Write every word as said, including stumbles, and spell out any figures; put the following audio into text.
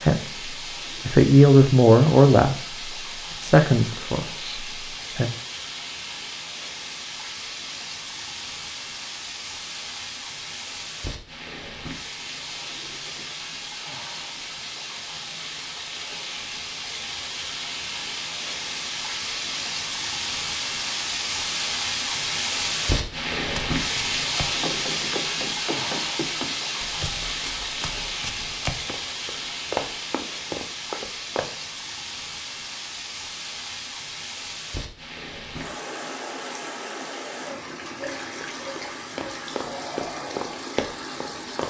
Okay. If it yielded more or less, seconds before. Okay.